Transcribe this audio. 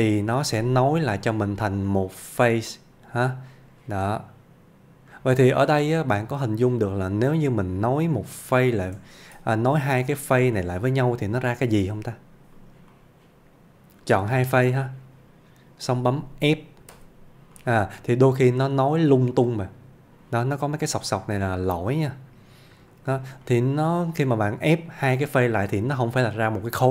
thì nó sẽ nối lại cho mình thành một face ha. Đó. Vậy thì ở đây á, bạn có hình dung được là nếu như mình nối một face lại, nối hai cái face này lại với nhau thì nó ra cái gì không ta? Chọn hai face ha, xong bấm F. Thì đôi khi nó nối lung tung mà. Đó, nó có mấy cái sọc này là lỗi nha. Đó, thì nó khi mà bạn ép hai cái face lại thì nó không phải là ra một cái khối